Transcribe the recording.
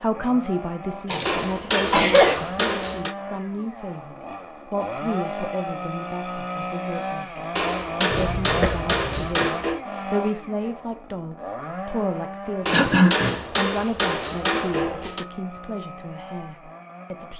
How comes he by this life not go to receive some new favours, whilst we are forever going backward like a water, and getting about the race, though we slave like dogs, toil like field dogs, and run about like fools, the king's pleasure to a hair, yet to